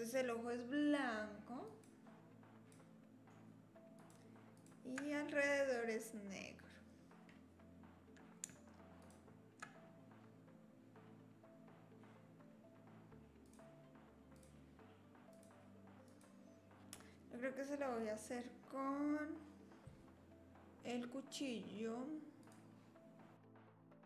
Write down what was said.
Entonces el ojo es blanco y alrededor es negro. Yo creo que se lo voy a hacer con el cuchillo.